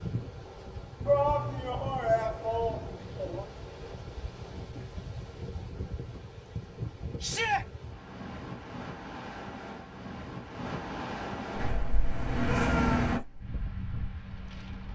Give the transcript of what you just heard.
From your apple. Shit!